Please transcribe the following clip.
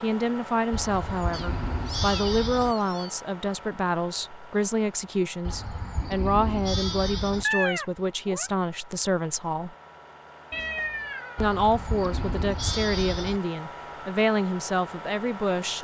He indemnified himself, however, by the liberal allowance of desperate battles, grisly executions, and raw head and bloody bone stories with which he astonished the servants' hall. On all fours with the dexterity of an Indian, availing himself of every bush